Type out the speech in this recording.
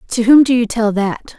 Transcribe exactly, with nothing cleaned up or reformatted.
To whom do you tell that?